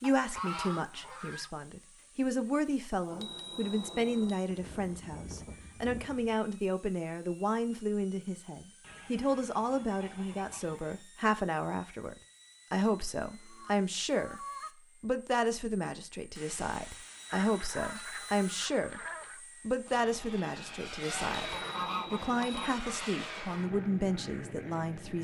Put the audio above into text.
"You ask me too much," he responded. He was a worthy fellow who had been spending the night at a friend's house, and on coming out into the open air, the wine flew into his head. He told us all about it when he got sober, half an hour afterward. "I hope so. I am sure. But that is for the magistrate to decide." "I hope so. I am sure. But that is for the magistrate to decide." Reclined half asleep upon the wooden benches that lined 3